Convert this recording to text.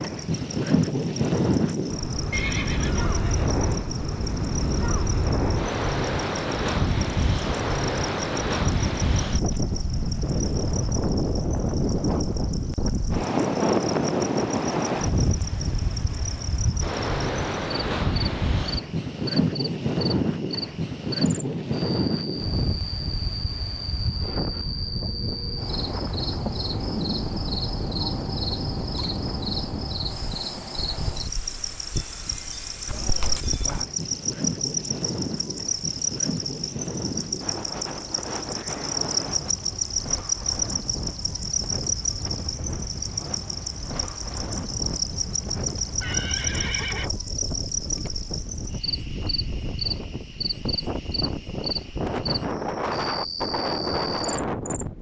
(no speech)